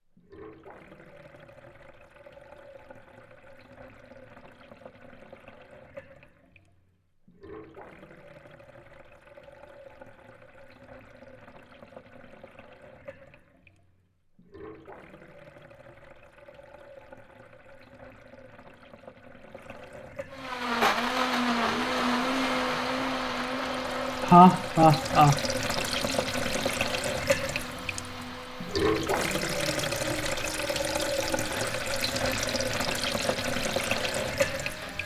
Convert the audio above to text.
(no speech)